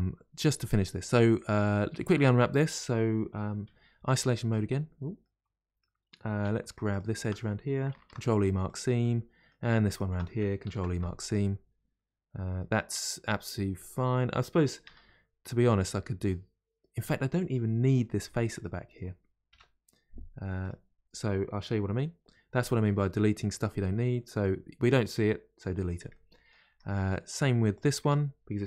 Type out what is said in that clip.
just to finish this. So quickly unwrap this. So isolation mode again. Let's grab this edge around here, Control E mark seam, and this one around here, Control E mark seam. That's absolutely fine. I suppose, to be honest, I could do, in fact I don't even need this face at the back here. So I'll show you what I mean. That's what I mean by deleting stuff you don't need. So we don't see it, so delete it. Same with this one, because